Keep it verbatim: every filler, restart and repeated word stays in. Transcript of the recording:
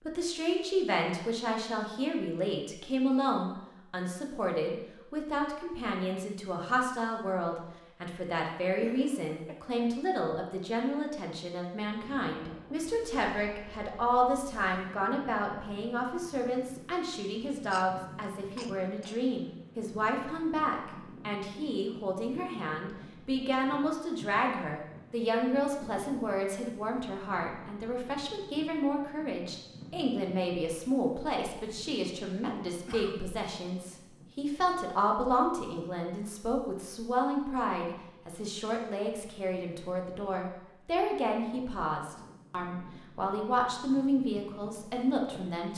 But the strange event which I shall here relate came alone, unsupported, without companions into a hostile world, and for that very reason claimed little of the general attention of mankind. Mister Tebrick had all this time gone about paying off his servants and shooting his dogs as if he were in a dream. His wife hung back, and he, holding her hand, began almost to drag her. The young girl's pleasant words had warmed her heart, and the refreshment gave her more courage. England may be a small place, but she has tremendous big possessions. He felt it all belonged to England and spoke with swelling pride as his short legs carried him toward the door. There again he paused, while he watched the moving vehicles and looked from them